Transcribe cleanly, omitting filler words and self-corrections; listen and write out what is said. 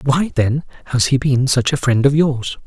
Why, then, has he been such a friend of yours?